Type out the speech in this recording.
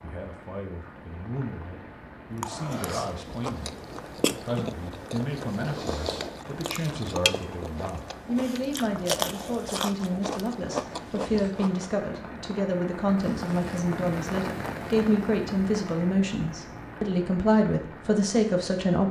we had a fire in Moon, you would see their eyes plainly. Presently, they may come after us, but the chances are that they will not. You may believe, my dear, that the thoughts of meeting Mr. Lovelace, for fear of being discovered, together with the contents of my cousin Dolly's letter, gave me great and visible emotions. Readily complied with, for the sake of such an object.